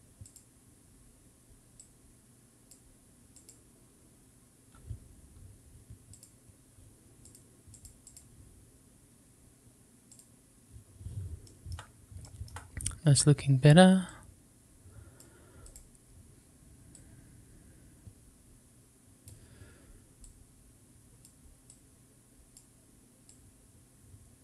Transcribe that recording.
That's looking better.